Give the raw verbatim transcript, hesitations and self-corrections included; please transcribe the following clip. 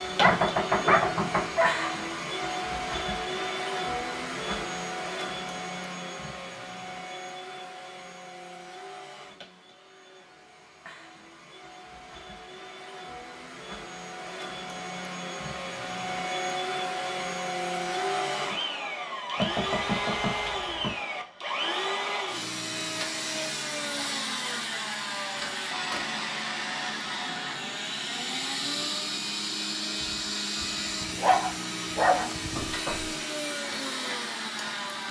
(no speech)